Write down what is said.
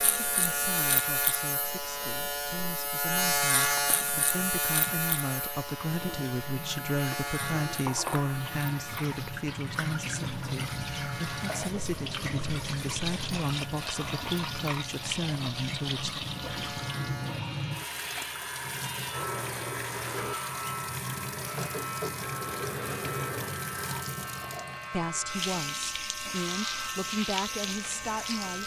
System Silent Officer 60, James Zamantinus, had then become enamoured of the gravity with which she drove the proprieties boring hands through the Cathedral Town Society, and had solicited to be taken beside her on the box of the full coach of ceremony to which fast he was, and, looking back at his Scots life,